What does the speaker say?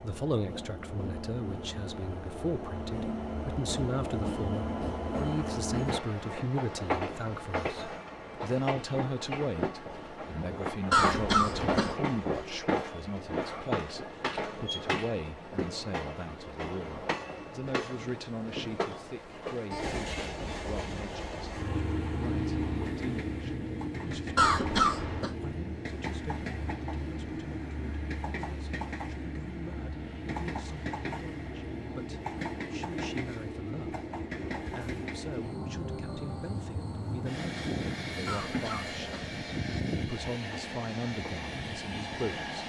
The following extract from a letter, which has been before printed, written soon after the former, breathes the same spirit of humility and thankfulness. Then I'll tell her to wait. The Megrafina Petrovna took a corn brush, which was not in its place, put it away, and sailed out of the room. The note was written on a sheet of thick grey paper with rough edges. Writing in English. But should she marry for love? And if so, should Captain Belfield be the man? The rough barge. He put on his fine undergarments and his boots,